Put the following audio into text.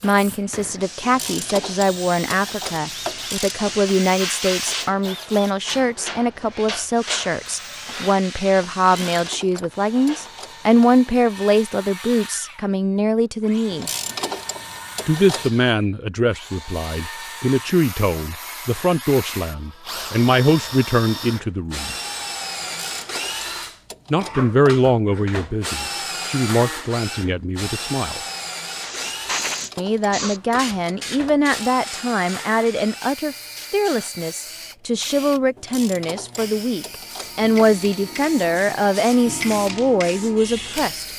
Mine consisted of khaki such as I wore in Africa, with a couple of United States Army flannel shirts and a couple of silk shirts, 1 pair of hobnailed shoes with leggings, and 1 pair of laced leather boots coming nearly to the knee. To this the man addressed replied, in a cheery tone, the front door slammed, and my host returned into the room. "Not been very long over your business," she remarked, glancing at me with a smile. That McGahan, even at that time, added an utter fearlessness to chivalric tenderness for the weak, and was the defender of any small boy who was oppressed